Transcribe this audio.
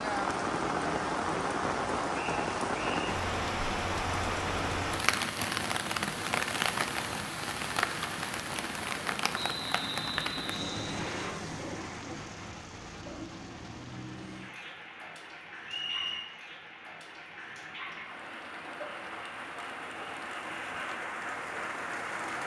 (no speech)